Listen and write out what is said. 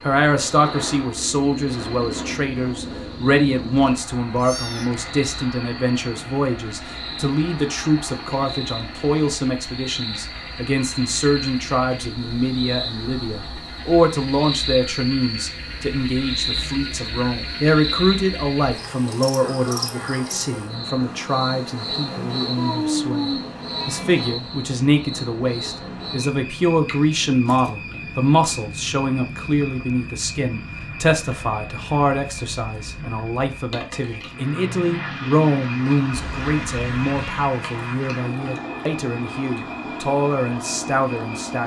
Her aristocracy were soldiers as well as traders, ready at once to embark on the most distant and adventurous voyages, to lead the troops of Carthage on toilsome expeditions against insurgent tribes of Numidia and Libya, or to launch their triremes to engage the fleets of Rome. They are recruited alike from the lower orders of the great city and from the tribes and people who only have sway. His figure, which is naked to the waist, is of a pure Grecian model. The muscles, showing up clearly beneath the skin, testify to hard exercise and a life of activity. In Italy, Rome looms greater and more powerful year by year, lighter in hue, taller and stouter in stature.